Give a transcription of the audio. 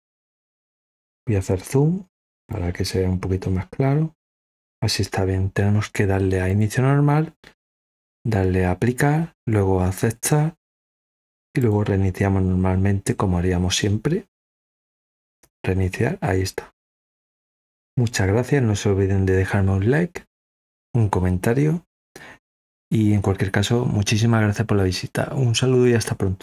Voy a hacer zoom para que se vea un poquito más claro. Así está bien. Tenemos que darle a inicio normal, darle a aplicar, luego a aceptar y luego reiniciamos normalmente como haríamos siempre. Reiniciar, ahí está. Muchas gracias, no se olviden de dejarme un like, un comentario y en cualquier caso muchísimas gracias por la visita. Un saludo y hasta pronto.